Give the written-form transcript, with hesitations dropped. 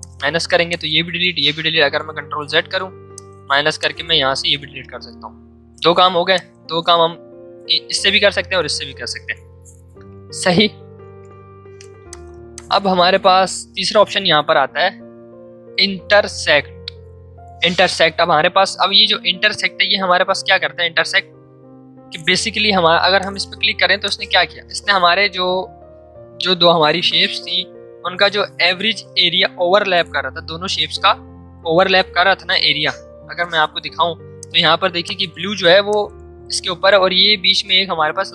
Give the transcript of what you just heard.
Minus करेंगे तो ये भी डिलीट, अगर मैं कंट्रोल Z करूँ माइनस करके मैं यहाँ से ये भी डिलीट कर सकता हूँ। 2 काम हो गए। 2 काम हम इससे भी कर सकते हैं और इससे भी कर सकते हैं, सही। अब हमारे पास तीसरा ऑप्शन यहाँ पर आता है इंटरसेक्ट। अब हमारे पास अब ये जो इंटरसेक्ट है ये हमारे पास क्या करता है, इंटरसेक्ट कि बेसिकली हमारा अगर हम इस पर क्लिक करें तो इसने क्या किया, इसने हमारे जो 2 हमारी शेप्स थी उनका जो एवरेज एरिया ओवरलैप कर रहा था, दोनों शेप्स का ओवरलैप कर रहा था ना एरिया। अगर मैं आपको दिखाऊं तो यहाँ पर देखिए कि ब्लू जो है वो इसके ऊपर है और ये बीच में एक हमारे पास